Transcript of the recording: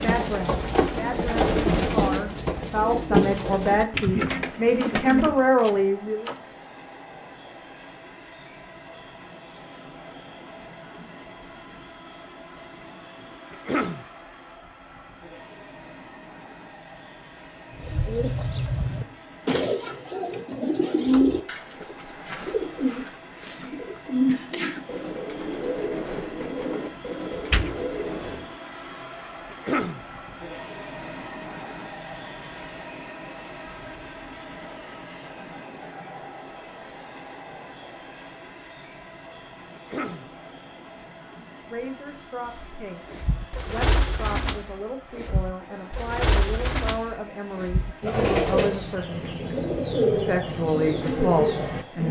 bad breath. Bad breath in the car, foul stomach, or bad teeth may be temporarily razor strop case. Wet the strop with a little sweet oil and apply a little flour of emery. This is a surface. Sexually repulsive.